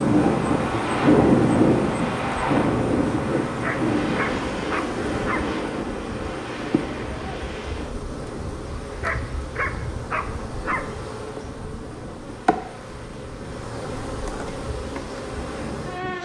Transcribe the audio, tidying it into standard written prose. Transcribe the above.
(no speech)